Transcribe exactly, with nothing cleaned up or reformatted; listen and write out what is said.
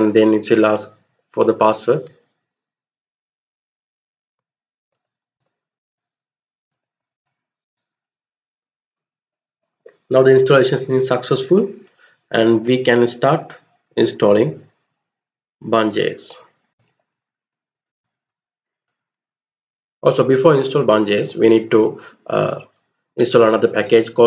and then it will ask for the password. Now the installation is successful and we can start installing Bun.js. Also, before install Bun.js, we need to uh, install another package called